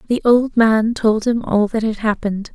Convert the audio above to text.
The old man told him all that had happened,